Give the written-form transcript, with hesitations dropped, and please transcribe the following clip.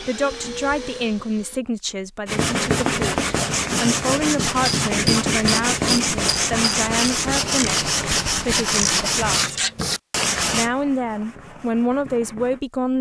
The doctor dried the ink on the signatures by the heat of the forge, unfolding the parchment into a narrow compass the diameter of the neck, put it into the flask. Now and then, when one of those woebegone